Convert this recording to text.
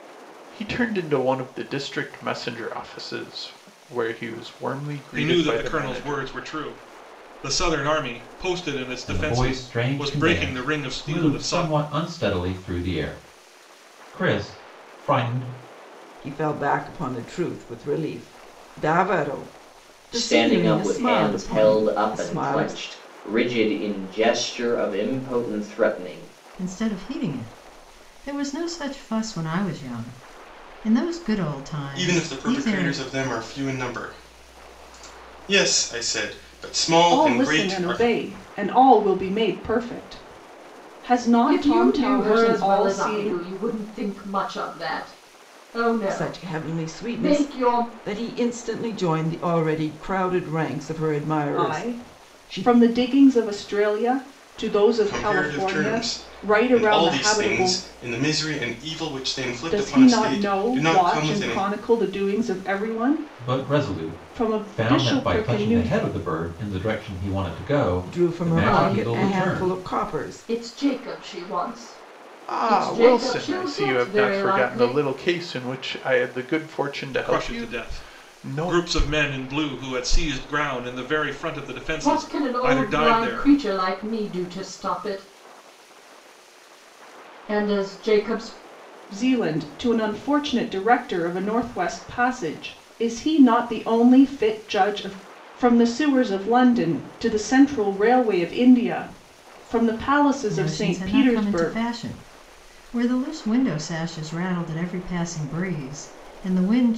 He turned into one of the district messenger offices, where he was warmly greeted by the manager. He knew that the colonel's words were true. The Southern Army, posted in its defenses, was breaking the ring of steel that sought somewhat unsteadily through the air. Chris, frightened, he fell back upon the truth with relief. Davaro, standing up with hands held up and clenched, rigid in gesture of impotent threatening. Instead of heeding it, there was no such fuss when I was young. In those good old times, even if the perpetrators of them are few in number. Yes, I said, but small and great. All listen and obey, and all will be made perfect. Has not Tom Towers as well as I do, you wouldn't think much of that. Oh no. Such heavenly sweetness that he instantly joined the already crowded ranks of her admirers. From the diggings of Australia to those of California, right around the habitable, in the misery and evil which they inflict upon a state, do not watch and chronicle the doings of everyone? But Resolute found that by punching the head of the bird in the direction he wanted to go, drew from her pocket a handful of coppers. It's Jacob she wants. Ah, Wilson, I see you have not forgotten the little case in which I had the good fortune to help you to death. No. Groups of men in blue who had seized ground in the very front of the defenses either died there. What can an old blind creature like me do to stop it? And as Jacob's Zealand to an unfortunate director of a Northwest Passage, is he not the only fit judge of, from the sewers of London to the Central Railway of India, from the palaces of St. Petersburg, where the loose window sashes rattled at every passing breeze, and the wind